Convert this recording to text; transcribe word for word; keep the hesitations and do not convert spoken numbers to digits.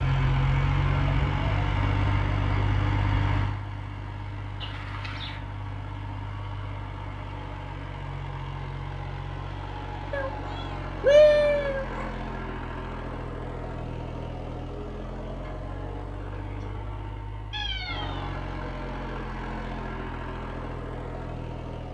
(no speech)